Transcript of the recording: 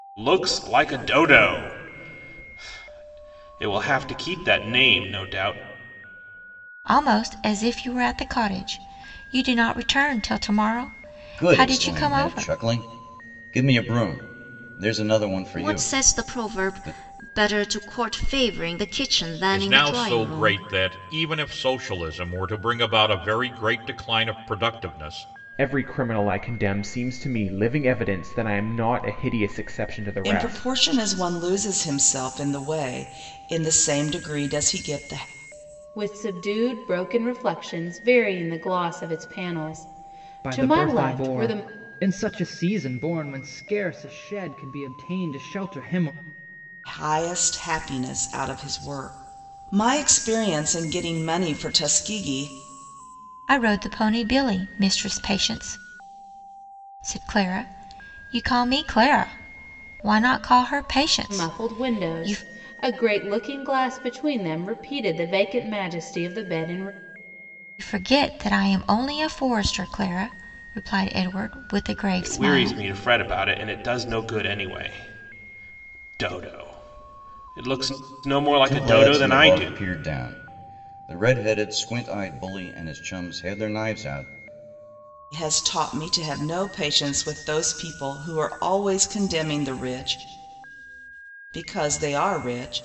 Looks like a dodo. It will have to keep that name, no doubt. Almost as if you were at the cottage. You do not return till tomorrow? Good. How did you come over? Chuckling. Give me a broom. There's another one for you. What says the proverb? Better to court favor in the kitchen than in the drawing room. It's now so great that even if socialism were to bring about a very great decline of productiveness, every criminal I condemn seems to me living evidence that I am not a hideous exception to the rest. In proportion as one loses himself in the way, in the same degree does he get the... With subdued, broken reflections varying the gloss of its panels. By to my left were the... In such a season born when scarce a shed could be obtained to shelter him... highest happiness out of his work. My experience in getting money for Tuskegee... I rode the pony Billy, Mistress Patience, said Clara. You call me Clara. Why not call her Patience? Muffled windows, a great looking glass between them repeated the vacant majesty of the bed and room. You forget that I am only a forester, Clara, replied Edward with a grave smile. It wearies me to fret about it, and it does no good anyway. Dodo. It looks no more like a dodo than I do. Peered down. The red-headed, squint-eyed bully and his chums had their knives out. He has taught me to have no patience with those people who are always condemning the rich because they are rich.